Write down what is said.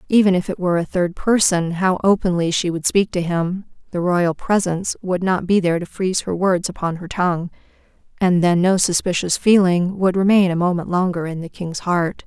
Even if it were a third person, how openly she would speak to him, the royal presence would not be there to freeze her words upon her tongue, and then no suspicious feeling would remain a moment longer in the king's heart.